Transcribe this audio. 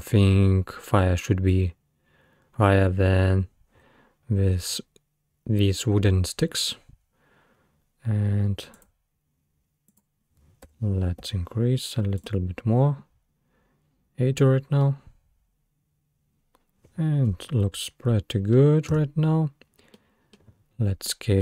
think fire should be higher than with these wooden sticks. And let's increase a little bit more. 80 right now. And looks pretty good right now. Let's scale